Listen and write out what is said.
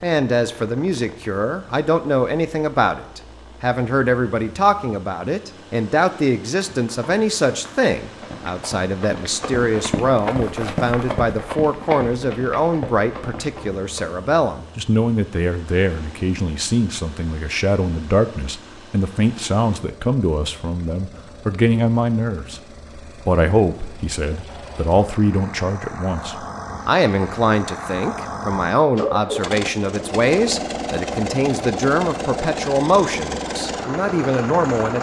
And as for the music cure, I don't know anything about it. Haven't heard everybody talking about it, and doubt the existence of any such thing outside of that mysterious realm which is bounded by the four corners of your own bright particular cerebellum. Just knowing that they are there and occasionally seeing something like a shadow in the darkness and the faint sounds that come to us from them are getting on my nerves. But I hope, he said, that all three don't charge at once. I am inclined to think, from my own observation of its ways, that it contains the germ of perpetual motions, not even a normal one at